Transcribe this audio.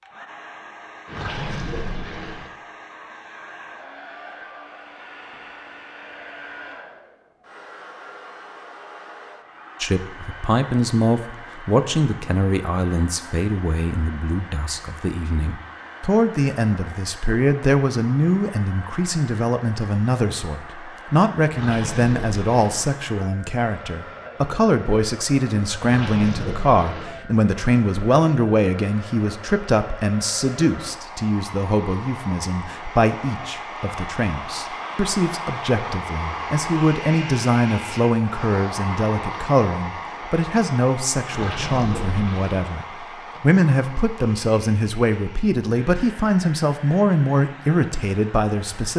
Chip, with a pipe in his mouth, watching the Canary Islands fade away in the blue dusk of the evening. Toward the end of this period, there was a new and increasing development of another sort, not recognized then as at all sexual in character. A colored boy succeeded in scrambling into the car, and when the train was well underway again, he was tripped up and seduced, to use the hobo euphemism, by each of the trains. Perceives objectively, as he would any design of flowing curves and delicate coloring, but it has no sexual charm for him whatever. Women have put themselves in his way repeatedly, but he finds himself more and more irritated by their specific